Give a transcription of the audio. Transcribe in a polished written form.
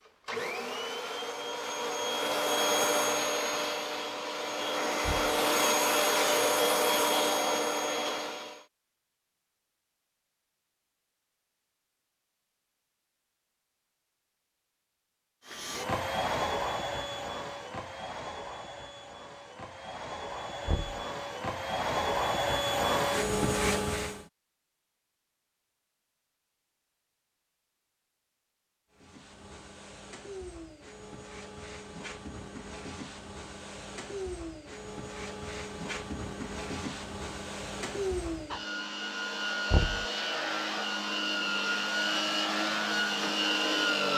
(no speech)